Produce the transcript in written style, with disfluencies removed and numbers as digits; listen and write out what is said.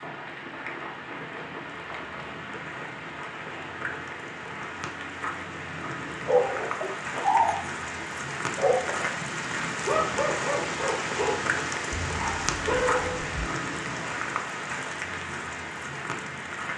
(no speech)